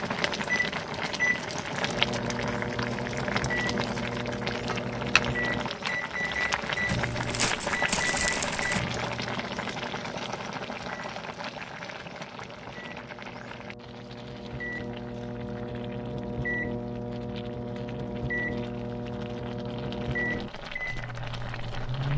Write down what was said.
(no speech)